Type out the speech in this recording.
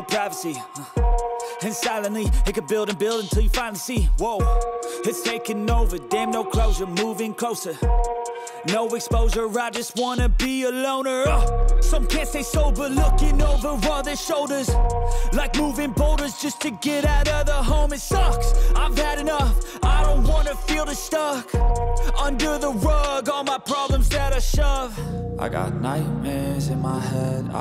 privacy. And silently, it could build and build until you finally see, whoa, it's taking over, damn no closure, moving closer. No exposure, I just wanna be a loner. Some can't stay sober, looking over all their shoulders, like moving boulders just to get out of the home. It sucks, I've had enough, I don't wanna feel the stuck under the rug, all my problems that I shove. I got nightmares in my head,